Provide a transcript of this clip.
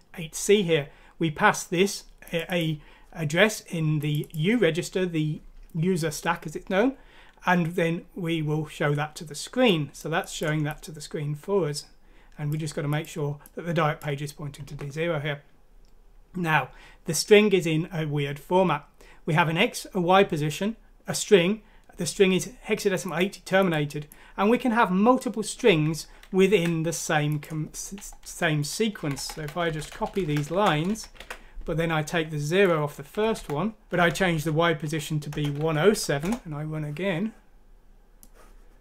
8C here. We pass this a address in the U register, the user stack as it's known, and then we will show that to the screen. So that's showing that to the screen for us, and we just got to make sure that the direct page is pointing to D0 here. Now the string is in a weird format. We have an X, a Y position, a string. The string is hexadecimal 80 terminated, and we can have multiple strings within the same sequence. So if I just copy these lines, but then I take the 0 off the first one, but I change the Y position to be 107, and I run again,